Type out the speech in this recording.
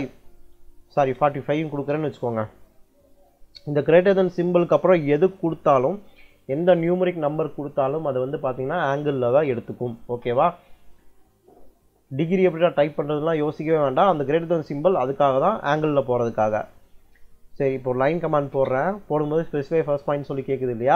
45 கொடுக்குறேன்னு வச்சுக்கோங்க. இந்த greater than சிம்பிளுக்கு அப்புறம் எது கொடுத்தாலும் எந்த நியூமரிக் நம்பர் கொடுத்தாலும் அது வந்து பார்த்தீங்கன்னா ஆங்கிளில் தான் எடுத்துக்கும். ஓகேவா? டிகிரி எப்படிடா டைப் பண்ணுறதுலாம் யோசிக்கவே வேண்டாம். அந்த greater than சிம்பிள் அதுக்காக தான், ஆங்கிளில் போகிறதுக்காக. சரி, இப்போ லைன் கமாண்ட் போடுறேன். போடும்போது ஸ்பெசிஃபை ஃபர்ஸ்ட் பாயிண்ட் சொல்லி கேட்குது இல்லையா?